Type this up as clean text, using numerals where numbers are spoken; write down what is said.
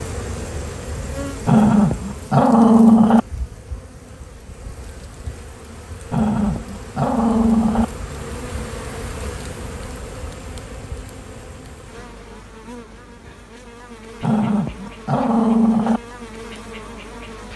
(no speech)